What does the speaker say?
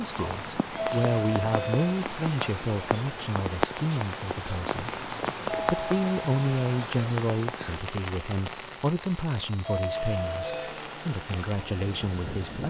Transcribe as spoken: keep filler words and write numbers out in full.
instances where we have no friendship or connection or esteem for the person, but feel only a general sympathy with him, or a compassion for his pains, and a congratulation with his